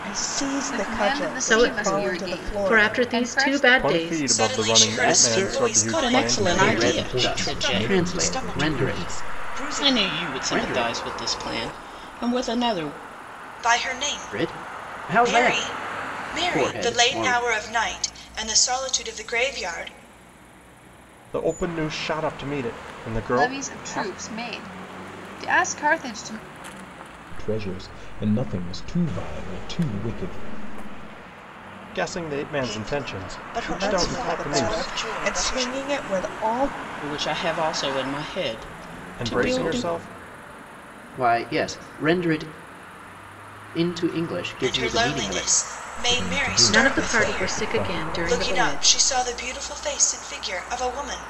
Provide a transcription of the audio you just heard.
I seized the cudgel, so it fallen to the floor. For after these 2 bad days, suddenly she heard He's got an excellent idea. Translate, render it. I knew you would sympathize with this plan, and with another. By her name. Brit? How's Mary. That? Mary, the late hour of night, and the solitude of the graveyard. The open noose shot up to meet it, and the girl... Levies of troops made. To ask Carthage to... treasures, and nothing was too vile or too wicked. Guessing the ape man's intentions, but her reached out and caught the noose, and swinging it with all which I have also in my head. And bracing herself? Why, yes, render it into English gives you the meaning of it. Made Mary None of the party were sick again during the voyage. Looking up, she saw the beautiful face and figure of a woman